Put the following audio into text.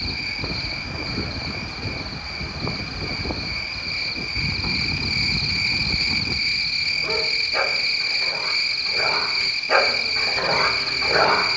(no speech)